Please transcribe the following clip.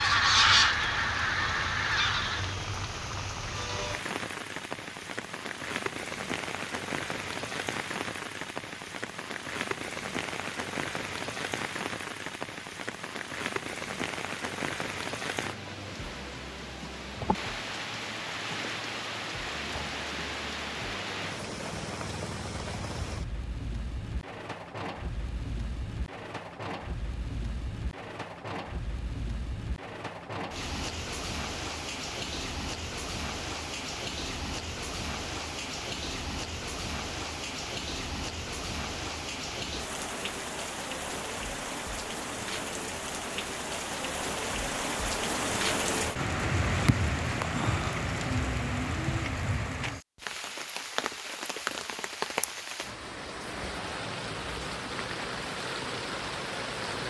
(no speech)